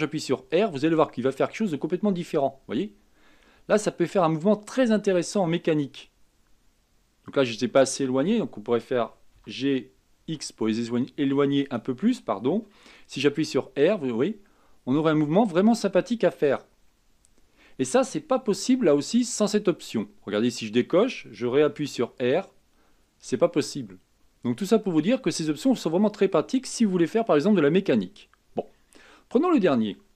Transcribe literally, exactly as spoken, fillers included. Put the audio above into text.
j'appuie sur R, vous allez voir qu'il va faire quelque chose de complètement différent. Vous voyez? Là, ça peut faire un mouvement très intéressant en mécanique. Donc là, je ne les ai pas assez éloignés, donc on pourrait faire G, X pour les éloigner un peu plus, pardon. Si j'appuie sur R, vous voyez, on aurait un mouvement vraiment sympathique à faire. Et ça, c'est pas possible là aussi sans cette option. Regardez, si je décoche, je réappuie sur R, c'est pas possible. Donc tout ça pour vous dire que ces options sont vraiment très pratiques si vous voulez faire par exemple de la mécanique. Bon, prenons le dernier.